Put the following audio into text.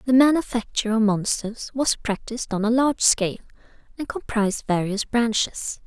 The manufacture of monsters was practiced on a large scale and comprised various branches.